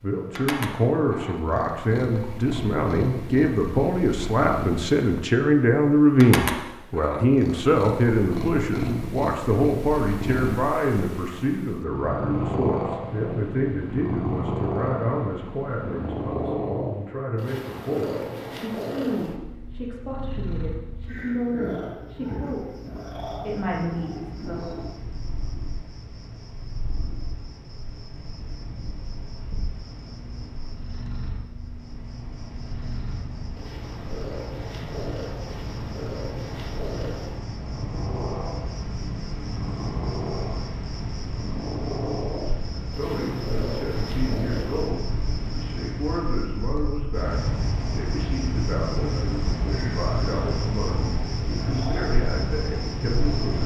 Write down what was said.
Bill turned the corner of some rocks and, dismounting, gave the pony a slap and sent him tearing down the ravine, while he himself hid in the bushes and watched the whole party tear by in the pursuit of the riderless horse. The only thing to do was to ride on as quietly as possible and try to make the pull. She's seen. She expostulated. She condoled. She hopes. It might indeed be so.